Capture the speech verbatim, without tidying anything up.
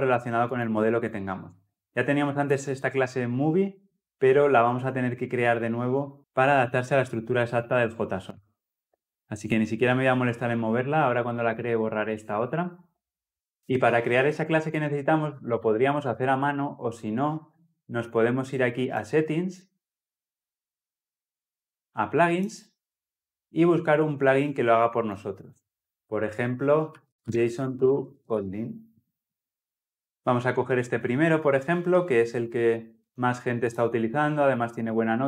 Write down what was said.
relacionado con el modelo que tengamos. Ya teníamos antes esta clase movie, pero la vamos a tener que crear de nuevo para adaptarse a la estructura exacta del JSON. Así que ni siquiera me voy a molestar en moverla, ahora cuando la cree borraré esta otra. Y para crear esa clase que necesitamos lo podríamos hacer a mano, o si no, nos podemos ir aquí a Settings, a Plugins y buscar un plugin que lo haga por nosotros. Por ejemplo, JSON to Kotlin. Vamos a coger este primero, por ejemplo, que es el que más gente está utilizando, además tiene buena nota.